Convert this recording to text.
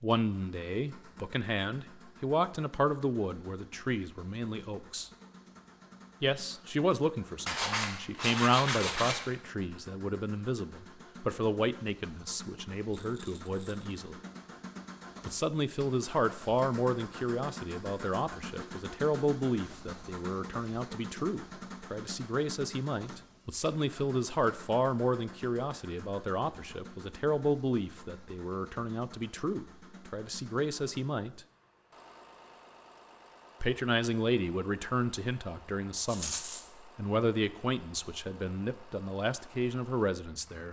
One day, book in hand, he walked in a part of the wood where the trees were mainly oaks. Yes, she was looking for something, and she came round by the prostrate trees that would have been invisible, but for the white nakedness which enabled her to avoid them easily. What suddenly filled his heart far more than curiosity about their authorship was a terrible belief that they were turning out to be true. Try to see Grace as he might. What suddenly filled his heart far more than curiosity about their authorship was a terrible belief that they were turning out to be true. Try to see Grace as he might. The patronizing lady would return to Hintock during the summer, and whether the acquaintance which had been nipped on the last occasion of her residence there